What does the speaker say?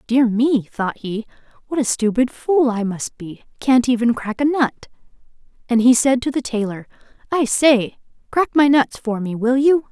"Dear me," thought he, "what a stupid fool I must be. Can't even crack a nut." And he said to the tailor, "I say, crack my nuts for me, will you?"